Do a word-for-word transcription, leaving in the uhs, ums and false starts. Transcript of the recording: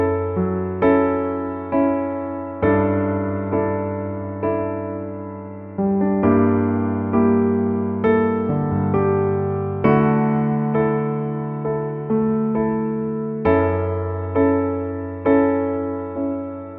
(no speech)